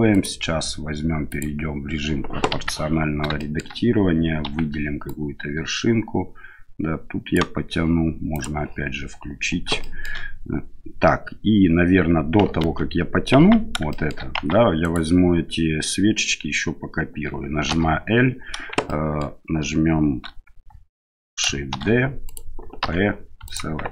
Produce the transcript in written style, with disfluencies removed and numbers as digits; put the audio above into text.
Сейчас возьмем, перейдем в режим пропорционального редактирования, выделим какую-то вершинку. Да, тут я потяну, можно опять же включить. Так, и, наверное, до того, как я потяну вот это, да, я возьму эти свечечки, еще покопирую. Нажимаю L, нажмем Shift D, P, Select.